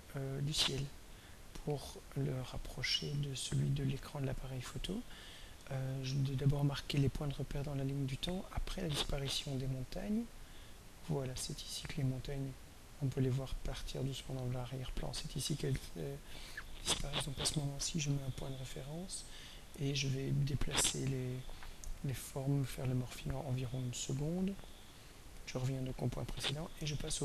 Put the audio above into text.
du ciel pour le rapprocher de celui de l'écran de l'appareil photo. Je vais d'abord marquer les points de repère dans la ligne du temps après la disparition des montagnes. Voilà, c'est ici que les montagnes, on peut les voir partir doucement dans l'arrière-plan. C'est ici qu'elles disparaissent. Donc à ce moment-ci, je mets un point de référence et je vais déplacer les formes, faire le morphing en environ une seconde. Je reviens donc au point précédent et je passe au